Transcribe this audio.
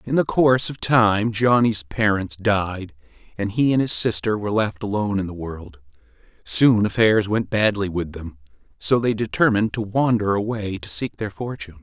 In the course of time, Johnny's parents died, and he and his sister were left alone in the world. Soon affairs went badly with them, so they determined to wander away to seek their fortune.